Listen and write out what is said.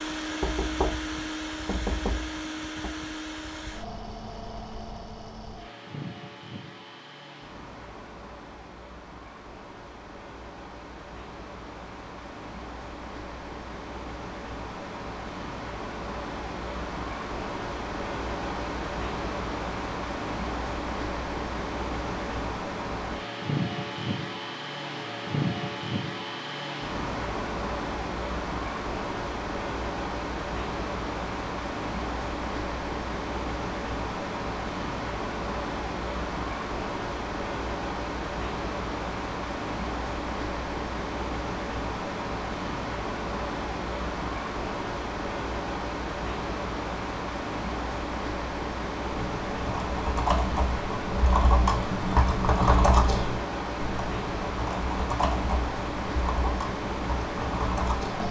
(no speech)